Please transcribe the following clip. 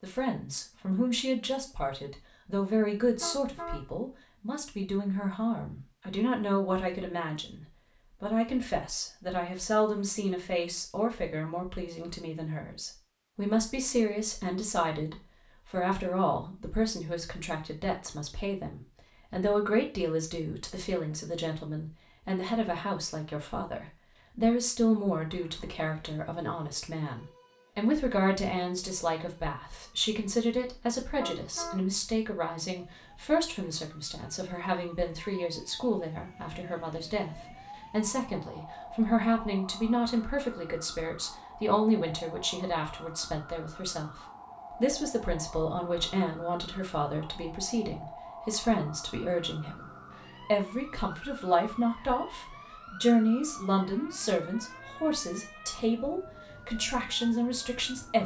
The friends from whom she had just parted, though very good sort of people, must be doing her harm. I do not know what I could imagine; but I confess that I have seldom seen a face or figure more pleasing to me than hers. We must be serious and decided, for after all the person who has contracted debts must pay them; and though a great deal is due to the feelings of the gentleman and the head of a house like your father, there is still more due to the character of an honest man. And with regard to Anne's dislike of Bath, she considered it as a prejudice and a mistake arising, first from the circumstance of her having been 3 years at school there after her mother's death, and secondly, from her happening to be not in perfectly good spirits the only winter which she had afterwards spent there with herself. This was the principle on which Anne wanted her father to be proceeding, his friends to be urging him. Every comfort of life knocked off? Journeys, London, servants, horses, table, contractions and restrictions